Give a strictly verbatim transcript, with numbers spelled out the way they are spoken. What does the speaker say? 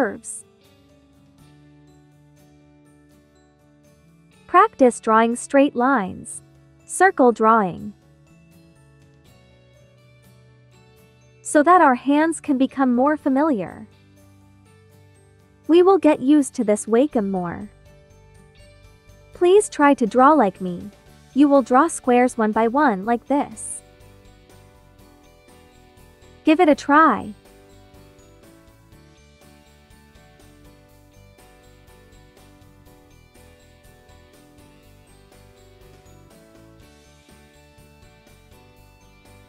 curves. Practice drawing straight lines. Circle drawing. So that our hands can become more familiar. We will get used to this Wacom more. Please try to draw like me. You will draw squares one by one like this. Give it a try.